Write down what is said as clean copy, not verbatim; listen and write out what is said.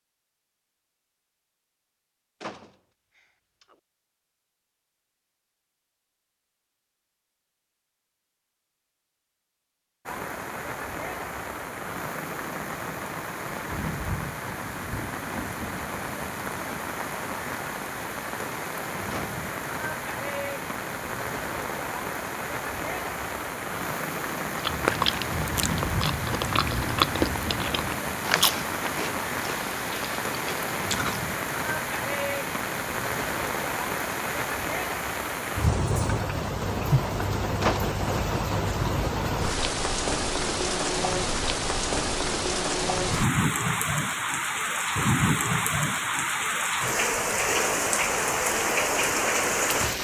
(no speech)